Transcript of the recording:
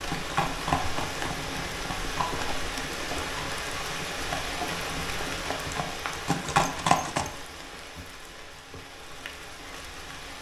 (no speech)